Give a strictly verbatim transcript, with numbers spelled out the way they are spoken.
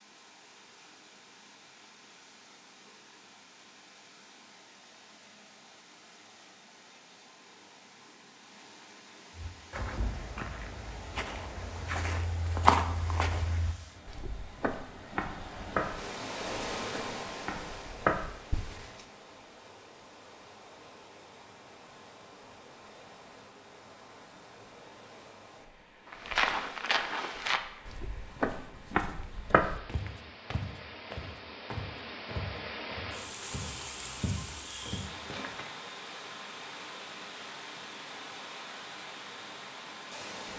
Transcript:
(no speech)